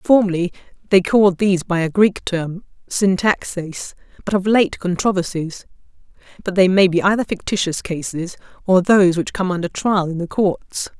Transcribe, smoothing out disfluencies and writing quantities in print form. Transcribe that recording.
Formerly, they called these by a Greek term, syntaxes, but of late controversies. But they may be either fictitious cases or those which come under trial in the courts.